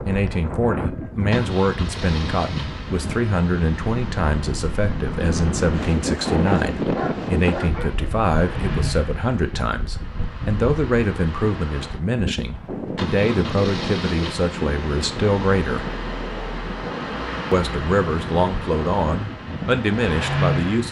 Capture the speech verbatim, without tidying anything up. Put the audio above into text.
In eighteen forty, a man's work in spinning cotton was three hundred twenty times as effective as in seventeen sixty-nine. In eighteen fifty-five, it was seven hundred times. And though the rate of improvement is diminishing, today the productivity of such labor is still greater. Western rivers long flowed on, undiminished by the use